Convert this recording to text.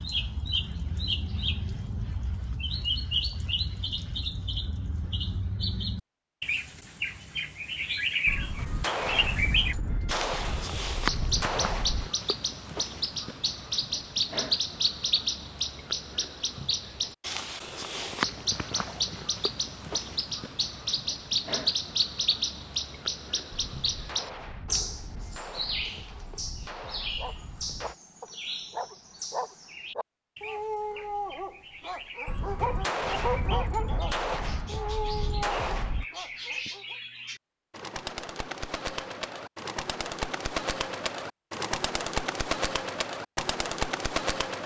(no speech)